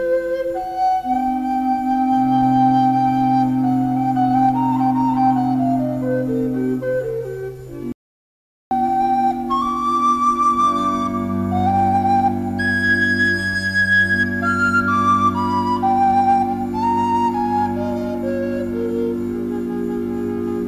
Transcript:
(no speech)